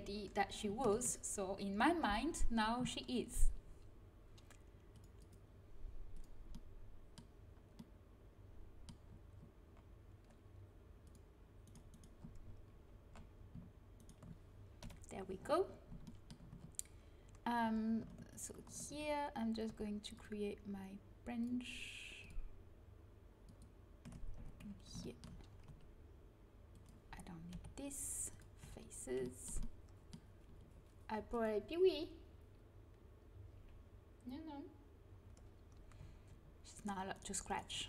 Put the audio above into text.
that she was, so in my mind now she is. There we go. So here I'm just going to create my branch. Here I don't need this. Faces. I probably Pee-wee. No. She's not allowed to scratch.